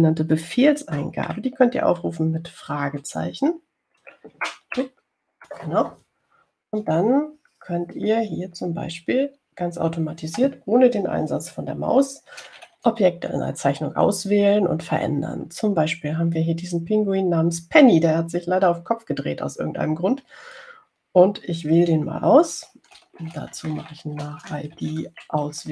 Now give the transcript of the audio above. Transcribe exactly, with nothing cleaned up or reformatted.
Sogenannte Befehlseingabe, die könnt ihr aufrufen mit Fragezeichen. Genau. Und dann könnt ihr hier zum Beispiel ganz automatisiert, ohne den Einsatz von der Maus, Objekte in der Zeichnung auswählen und verändern. Zum Beispiel haben wir hier diesen Pinguin namens Penny, der hat sich leider auf den Kopf gedreht aus irgendeinem Grund. Und ich wähle den mal aus. Und dazu mache ich nach I D auswählen.